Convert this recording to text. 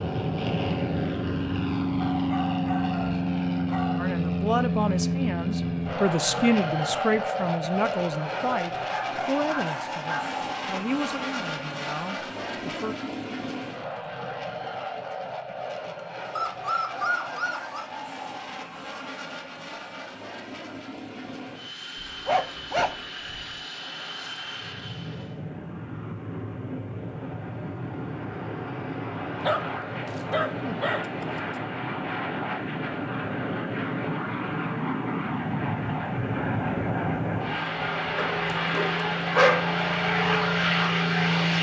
And the blood upon his hands, where the skin had been scraped from his knuckles in the fight, were evidence to this. Now, he was alive now. The first...